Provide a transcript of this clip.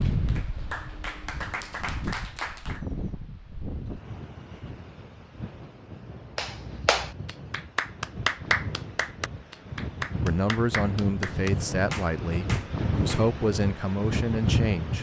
Were numbers on whom the faith sat lightly, whose hope was in commotion and change,